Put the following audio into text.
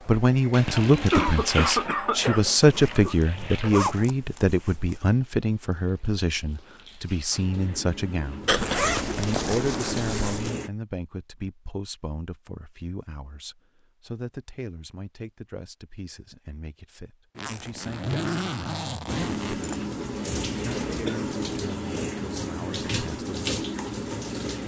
But when he went to look at the Princess, she was such a figure that he agreed that it would be unfitting for her position to be seen in such a gown, and he ordered the ceremony and the banquet to be postponed for a few hours, so that the tailors might take the dress to pieces and make it fit. And she sank down. Some hours passed away.